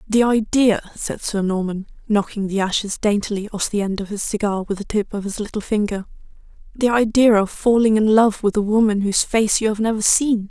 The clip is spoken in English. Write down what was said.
"The idea," said Sir Norman, knocking the ashes daintily off the end of his cigar with the tip of his little finger. "The idea of falling in love with a woman whose face you have never seen,